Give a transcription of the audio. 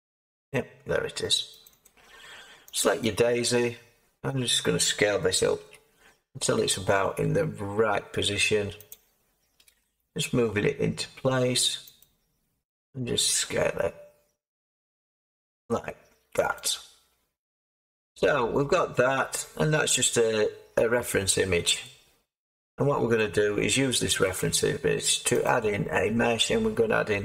Yep, there it is. Select your daisy. I'm just going to scale this up until it's about in the right position. Just moving it into place and just scale it like that. So we've got that, and that's just a reference image. And what we're going to do is use this reference image to add in a mesh, and we're going to add in